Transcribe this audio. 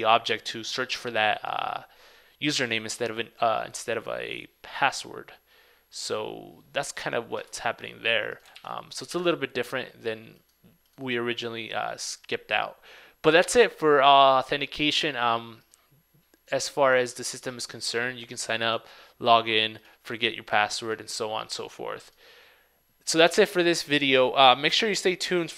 object to search for that username instead of a password. So that's kind of what's happening there. So it's a little bit different than we originally skipped out. But that's it for authentication. As far as the system is concerned, you can sign up, log in, forget your password, and so on and so forth. So that's it for this video. Make sure you stay tuned